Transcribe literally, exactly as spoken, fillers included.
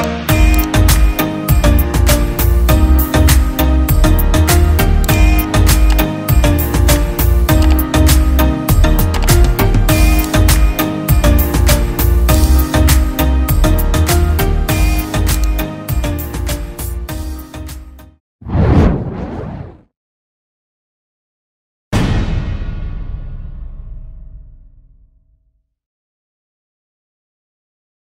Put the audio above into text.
(no speech)